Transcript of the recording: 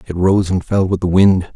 It rose and fell with the wind,